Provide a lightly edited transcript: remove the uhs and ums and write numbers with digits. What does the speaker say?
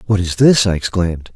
"What is this?" I exclaimed.